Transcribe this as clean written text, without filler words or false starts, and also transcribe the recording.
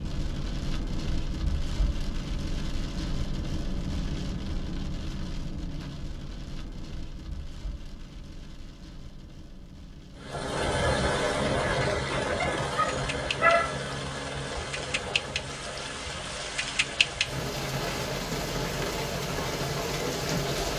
(no speech)